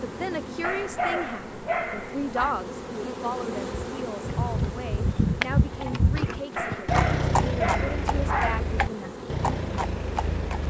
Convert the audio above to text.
But then a curious thing happened. The 3 dogs, who had followed at his heels all the way, now became 3 cakes again, and Peter put into his bag with the nothing.